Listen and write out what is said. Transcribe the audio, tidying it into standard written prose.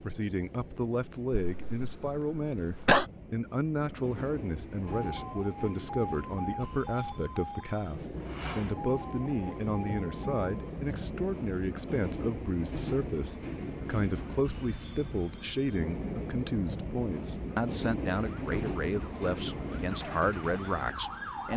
Proceeding up the left leg in a spiral manner, an unnatural hardness and reddish would have been discovered on the upper aspect of the calf, and above the knee and on the inner side, an extraordinary expanse of bruised surface, a kind of closely stippled shading of contused points. God sent down a great array of cliffs against hard red rocks,